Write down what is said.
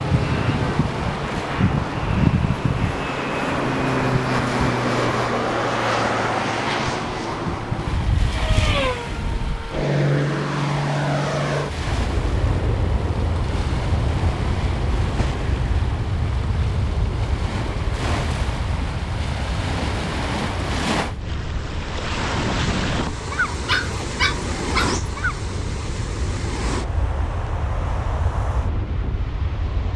(no speech)